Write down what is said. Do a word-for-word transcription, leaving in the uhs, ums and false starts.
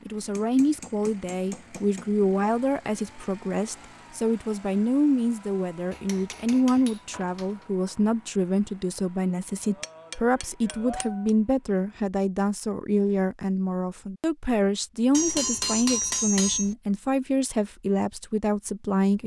It was a rainy, squally day, which grew wilder as it progressed, so it was by no means the weather in which anyone would travel who was not driven to do so by necessity. Perhaps it would have been better had I done so earlier and more often. So perished the only satisfying explanation, and five years have elapsed without supplying